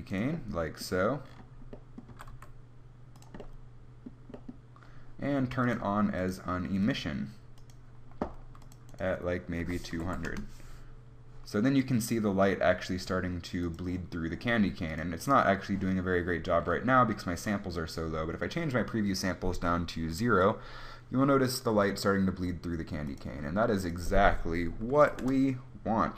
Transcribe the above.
Okay, like so. And turn it on as an emission at like maybe 200. So then you can see the light actually starting to bleed through the candy cane, and it's not actually doing a very great job right now because my samples are so low, but if I change my preview samples down to 0, you will notice the light starting to bleed through the candy cane, and that is exactly what we want.